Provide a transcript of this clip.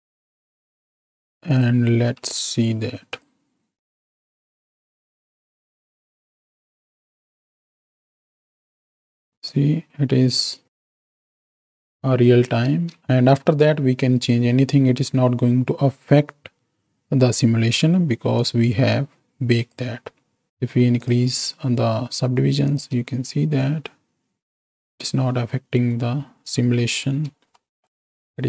And let's see that. See, it is a real time, and after that we can change anything. It is not going to affect the simulation because we have baked that. If we increase on the subdivisions, you can see that it's not affecting the simulation.